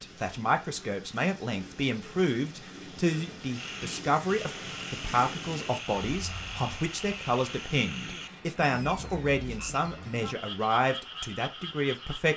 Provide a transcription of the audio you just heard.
that microscopes may at length be improved to the discovery of the particles of bodies on which their colours depend, if they are not already in some measure arrived to that degree of perfection